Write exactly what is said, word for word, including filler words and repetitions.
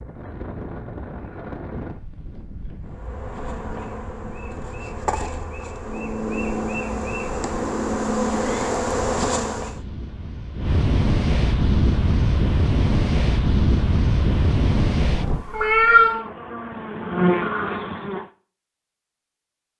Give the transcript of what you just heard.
(no speech)